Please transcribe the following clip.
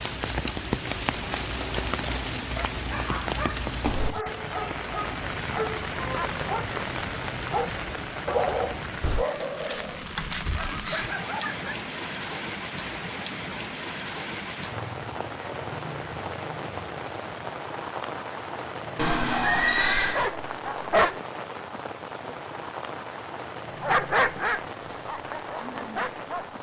(no speech)